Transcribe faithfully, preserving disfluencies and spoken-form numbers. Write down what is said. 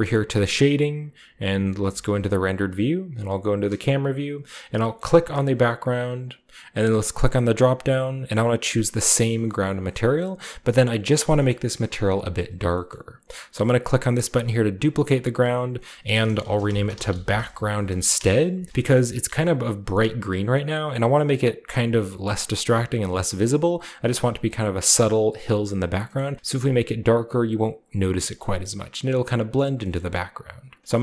over here to the shading, and let's go into the rendered view, and I'll go into the camera view, and I'll click on the background, and then let's click on the drop down, and I want to choose the same ground material, but then I just want to make this material a bit darker. So I'm going to click on this button here to duplicate the ground, and I'll rename it to background instead, because it's kind of a bright green right now, and I want to make it kind of less distracting and less visible. I just want it to be kind of a subtle hills in the background. So if we make it darker, you won't notice it quite as much, and it'll kind of blend into the background. So I'm